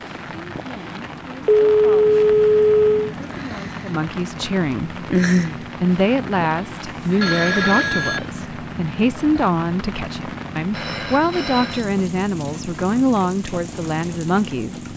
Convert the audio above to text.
The monkeys cheering, and they at last knew where the doctor was, and hastened on to catch him. While the doctor and his animals were going along towards the land of the monkeys,